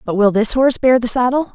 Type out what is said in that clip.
But will this horse bear the saddle?